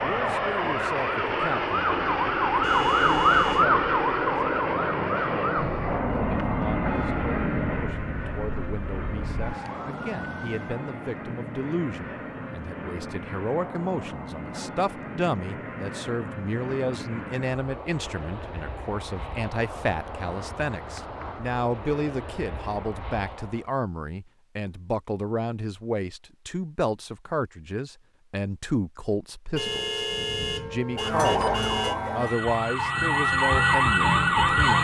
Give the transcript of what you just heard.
You'll screw yourself with the captain. Toward the window recess, again he had been the victim of delusion, and had wasted heroic emotions on a stuffed dummy that served merely as an inanimate instrument in a course of anti-fat calisthenics. Now Billy the Kid hobbled back to the armory and buckled around his waist 2 belts of cartridges and 2 Colt's pistols. Jimmy Carlo. Otherwise, there was no enmity between them.